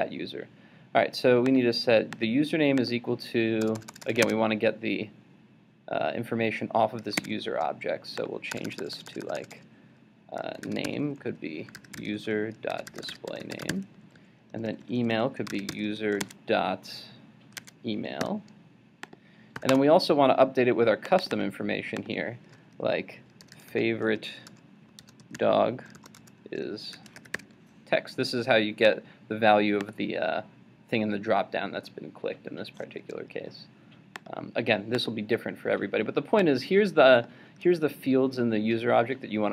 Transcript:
that user. Alright, so we need to set the username is equal to, again, we want to get the information off of this user object, so we'll change this to like name could be user.displayName, and then email could be user.email. And then we also want to update it with our custom information here, like favorite dog is text. This is how you get the value of the thing in the drop-down that's been clicked in this particular case. Again, this will be different for everybody, but the point is here's the fields in the user object that you want